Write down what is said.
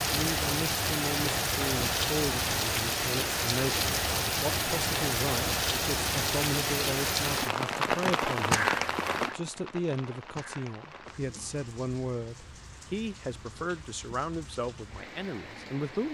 What possible right does this abominable old martyr have to prey upon him? Just at the end of a cotillon, he had said one word. He has preferred to surround himself with my enemies, and with whom